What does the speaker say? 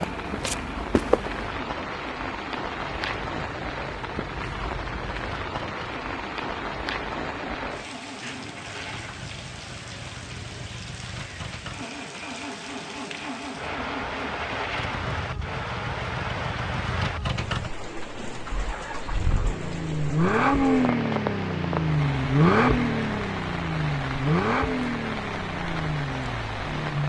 (no speech)